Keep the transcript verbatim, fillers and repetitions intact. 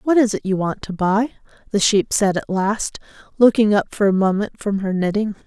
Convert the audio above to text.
"What is it you want to buy?" the sheep said at last, looking up for a moment from her knitting.